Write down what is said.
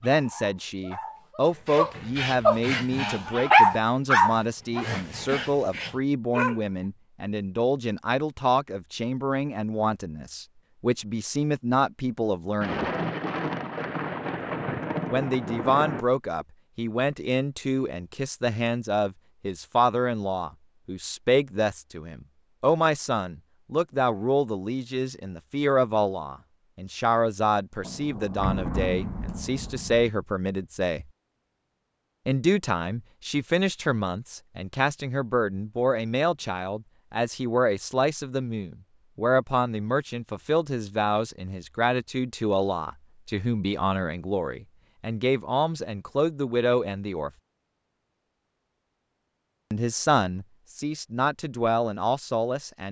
Then said she, O folk, ye have made me to break the bounds of modesty and the circle of free-born women, and indulge in idle talk of chambering and wantonness, which beseemeth not people of learning. When the divan broke up, he went in to and kissed the hands of his father-in-law, who spake thus to him, O my son, look thou rule the lieges in the fear of Allah. And Shahrazad perceived the dawn of day, and ceased to say her permitted say. In due time she finished her months, and casting her burden, bore a male child, as he were a slice of the moon. Whereupon the merchant fulfilled his vows in his gratitude to Allah, to whom be honor and glory, and gave alms and clothed the widow and the orphan. And his son ceased not to dwell in all solace and